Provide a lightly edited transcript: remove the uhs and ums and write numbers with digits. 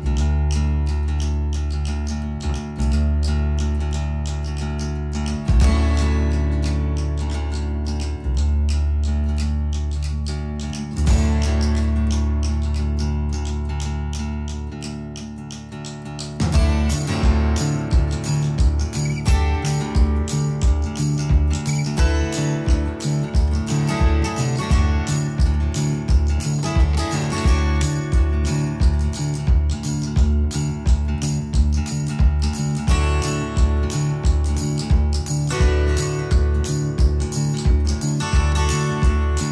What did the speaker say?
(no speech)